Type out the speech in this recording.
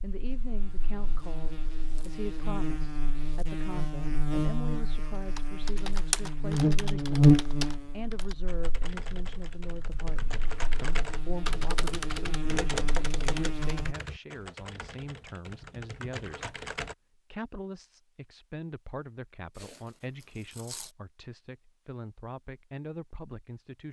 In the evening, the Count called, as he had promised, at the convent, and Emily was surprised to perceive a mixture of playful ridicule and of reserve in his mention of the North of Hartland. Some form cooperative association in which they have shares on the same terms as the others. Capitalists expend a part of their capital on educational, artistic, philanthropic, and other public institutions.